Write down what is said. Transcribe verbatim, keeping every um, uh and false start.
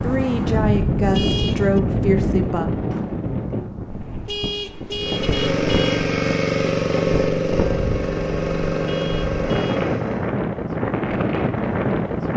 Three giant gusts drove fiercely by.